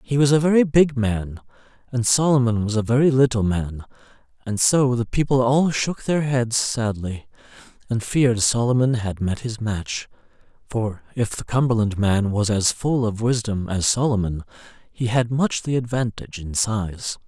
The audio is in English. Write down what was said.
He was a very big man, and Solomon was a very little man, and so the people all shook their heads sadly, and feared Solomon had met his match. For if the Cumberland man was as full of wisdom as Solomon, he had much the advantage in size.